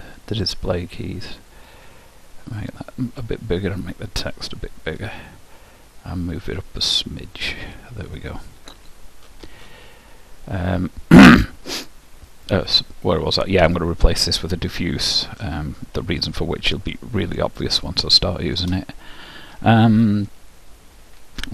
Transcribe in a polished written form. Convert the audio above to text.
the display keys. Make that a bit bigger and make the text a bit bigger, and move it up a smidge. There we go. Where was that? Yeah, I'm going to replace this with a diffuse, the reason for which will be really obvious once I start using it.